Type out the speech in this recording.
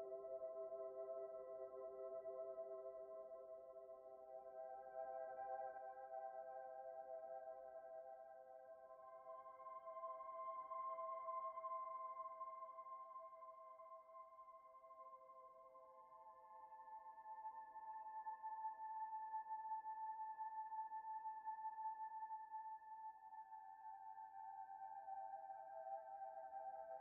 (no speech)